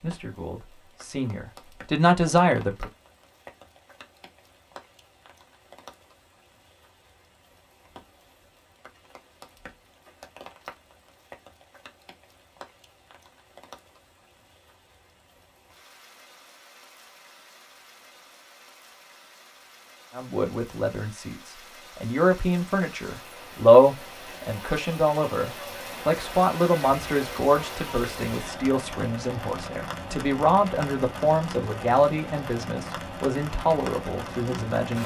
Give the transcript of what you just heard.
Mr. Gould, Sr., did not desire the wood with leathern seats, and European furniture, low and cushioned all over, like squat little monsters gorged to bursting with steel springs and horsehair. To be robbed under the forms of legality and business was intolerable to his imagination.